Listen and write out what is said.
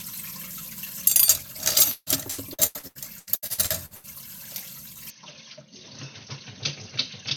(no speech)